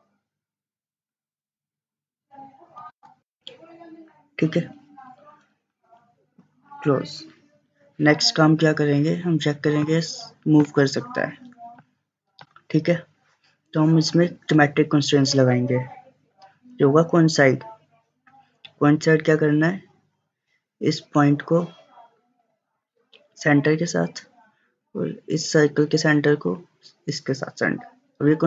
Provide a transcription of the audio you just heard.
ठीक है, close. Next काम क्या करेंगे, हम चेक करेंगे मूव कर सकता है। ठीक है, तो हम इसमें ज्योमेट्रिक कंस्ट्रेंट्स लगाएंगे। जो होगा कोइंसाइड क्या करना है, इस पॉइंट को सेंटर के साथ और इस सर्कल के सेंटर को इसके साथ सेंटर। अब ये